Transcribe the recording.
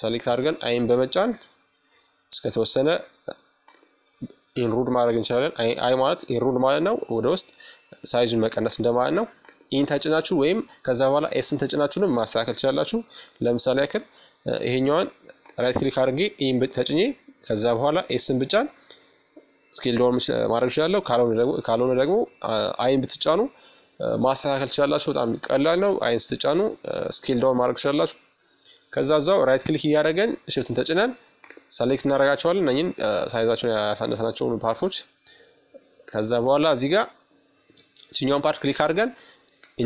ሰሌክት አድርገን አይን በመጫን እስከ ተወሰነ ኢንሩድ ማድረግ እንችላለን አይ ማለት ኢንሩድ ማለት ነው ወደ ውስጥ ሳይዙን መቀነስ እንደማለት ነው ኢን ተጭናችሁ ወይም ከዛ በኋላ ኤስን ተጭናችሁንም ማስተካከል ትችላላችሁ ለምሳሌ ያክል ይሄኛውን ራይት ክሊክ አድርጌ ኢን ተጭኜ ከዛ በኋላ ኤስን ብጫን ስኬል ዳውን ማድረግ ይችላልው ካልሆነ ደግሞ አይን ብትጫኑ ማስተካከል ትችላላችሁ በጣም ቀላል ነው አይን ስትጫኑ ስኬል ዳውን ማድረግ ትችላላችሁ ከዛዛው ራይት ክሊክ ያደረገን ሽፍትን ተጭነን ሰሌክት እናደርጋቸዋለን እነኚህን ሳይዛቸውን ያሳነሰናቸውን ፓርቶች ከዛ በኋላ እዚህ ጋር እቺኛውን ፓርት ክሊክ አድርገን